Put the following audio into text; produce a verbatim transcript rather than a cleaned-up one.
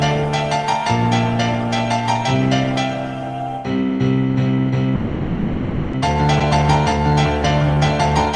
(no speech)